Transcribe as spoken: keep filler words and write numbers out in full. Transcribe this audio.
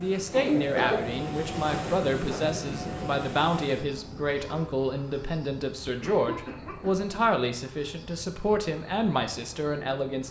The estate near Aberdeen, which my brother possesses by the bounty of his great uncle and dependent of Sir George, was entirely sufficient to support him and my sister in elegance